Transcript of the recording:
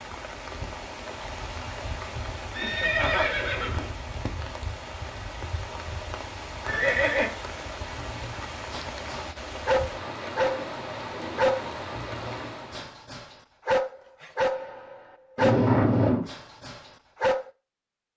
(no speech)